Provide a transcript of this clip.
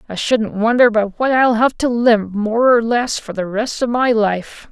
I shouldn't wonder but what I'll have to limp more or less for the rest of my life.